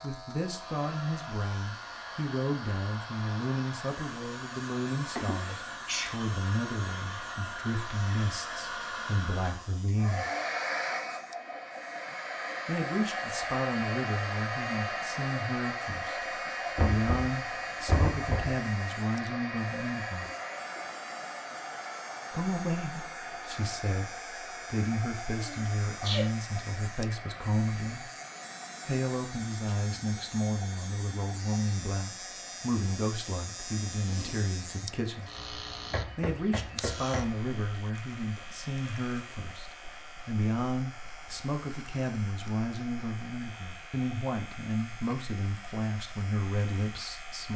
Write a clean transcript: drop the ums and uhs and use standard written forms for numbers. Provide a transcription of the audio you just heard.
With this thought in his brain, he rode down from the luminous upper world of the moon and stars toward the netherworld of drifting mists and black ravines. They had reached the spot on the river where he had seen her at first. Beyond, the smoke of the cabin was rising above the rampart. "Go away," she said, digging her fist into her eyes until her face was calm again. Hale opened his eyes next morning on the little old woman in black, moving ghost-like through the dim interior to the kitchen. They had reached the spot on the river where he had seen her first, and beyond, the smoke of the cabin was rising above the rampart, turning white, and most of them flashed when her red lips smiled.